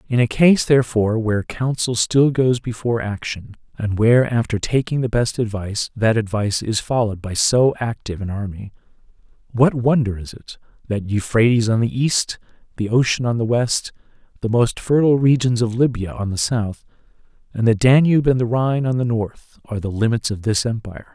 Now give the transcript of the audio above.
In a case, therefore, where counsel still goes before action, and where, after taking the best advice, that advice is followed by so active an army, what wonder is it that Euphrates on the east, the ocean on the west, the most fertile regions of Libya on the south, and the Danube and the Rhine on the north are the limits of this empire?